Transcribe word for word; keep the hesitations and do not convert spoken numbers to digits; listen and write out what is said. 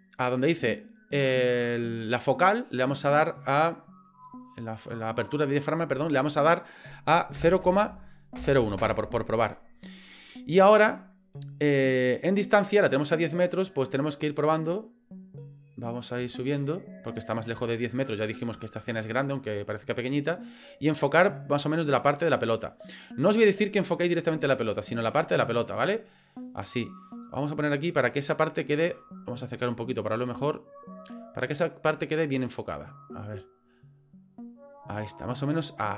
a donde dice el, la focal, le vamos a dar a... En la, en la apertura de diafragma, perdón, le vamos a dar a cero coma cero uno para por, por probar. Y ahora, eh, en distancia, la tenemos a diez metros, pues tenemos que ir probando. Vamos a ir subiendo, porque está más lejos de diez metros. Ya dijimos que esta escena es grande, aunque parezca pequeñita. Y enfocar más o menos de la parte de la pelota. No os voy a decir que enfoquéis directamente la pelota, sino la parte de la pelota, ¿vale? Así. Vamos a poner aquí para que esa parte quede... Vamos a acercar un poquito para lo mejor. Para que esa parte quede bien enfocada. A ver. Ahí está, más o menos